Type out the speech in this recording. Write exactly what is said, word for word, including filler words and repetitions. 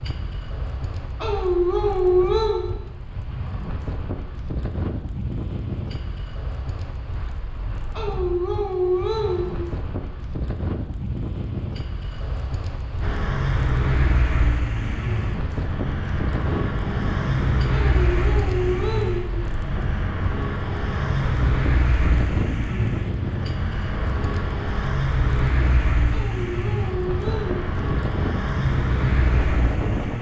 (no speech)